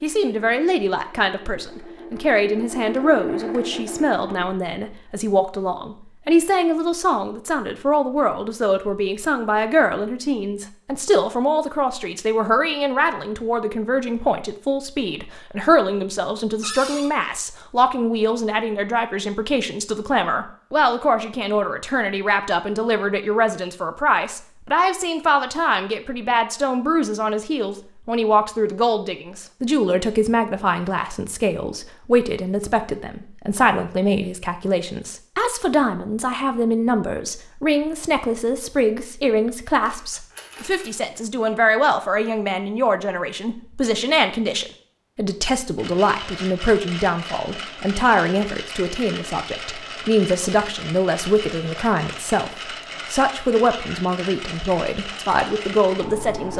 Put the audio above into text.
He seemed a very ladylike kind of person, and carried in his hand a rose, of which she smelled now and then, as he walked along, and he sang a little song that sounded for all the world as though it were being sung by a girl in her teens. And still, from all the cross-streets they were hurrying and rattling toward the converging point at full speed, and hurling themselves into the struggling mass, locking wheels and adding their drivers' imprecations to the clamor. Well, of course you can't order eternity wrapped up and delivered at your residence for a price, but I have seen Father Time get pretty bad stone bruises on his heels when he walks through the gold diggings. The jeweler took his magnifying glass and scales, waited and inspected them, and silently made his calculations. As for diamonds, I have them in numbers. Rings, necklaces, sprigs, earrings, clasps. 50 cents is doing very well for a young man in your generation, position and condition. A detestable delight at an approaching downfall, and tiring efforts to attain this object, means of seduction no less wicked than the crime itself. Such were the weapons Marguerite employed, tied with the gold of the settings